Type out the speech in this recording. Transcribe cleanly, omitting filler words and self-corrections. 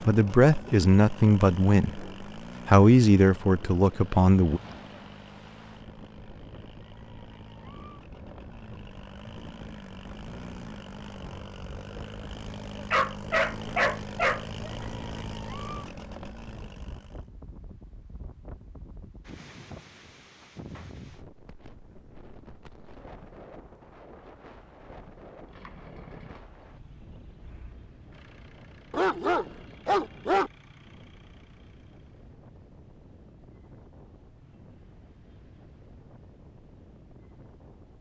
but the breath is nothing but wind. How easy, therefore, to look upon the